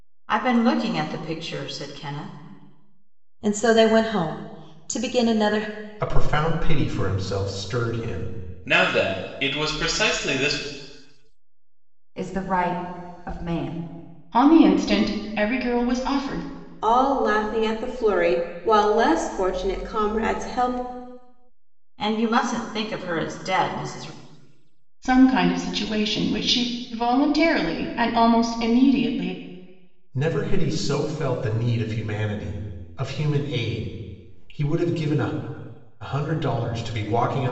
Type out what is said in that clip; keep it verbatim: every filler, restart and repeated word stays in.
"I've been looking at the picture," said Kenneth. And so they went home to begin another. A profound pity for himself stirred him. Now then, it was precisely this is the right of man. On the instant, every girl was offered, all laughing at the flurry, while less fortunate comrades helped. "And you mustn't think of her as dead, Missus Some kind of situation which she voluntarily and almost immediately. Never had he so felt the need of humanity, of human aid. He would have given a hundred dollars to be walking